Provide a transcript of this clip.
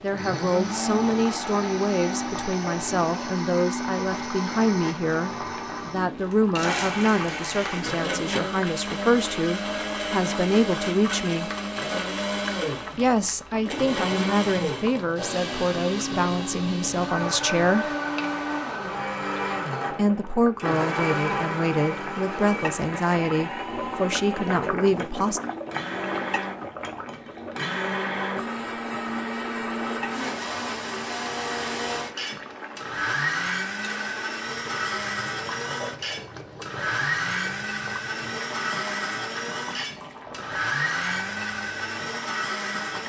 There have rolled so many stormy waves between myself and those I left behind me here, that the rumor of none of the circumstances your Highness refers to has been able to reach me." "Yes, I think I am rather in favour," said Porthos, balancing himself on his chair. And the poor girl waited and waited, with breathless anxiety, for she could not believe it possible.